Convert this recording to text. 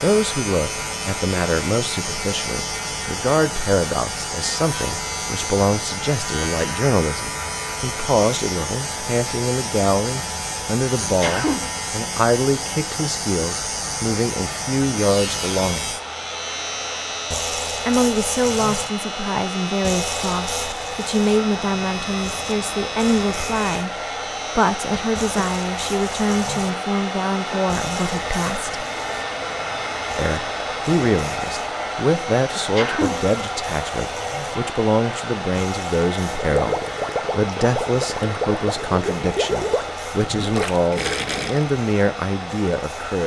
Those who look at the matter most superficially regard paradox as something which belongs to jesting and light journalism. He paused a little, panting in the gallery under the bar, and idly kicked his heels, moving a few yards along it. Emily was so lost in surprise and various thoughts that she made Madame Montoni scarcely any reply, but at her desire she returned to inform Valancourt of what had passed. There, he realized, with that sort of dead detachment which belongs to the brains of those in peril, the deathless and hopeless contradiction which is involved in the mere idea of courage.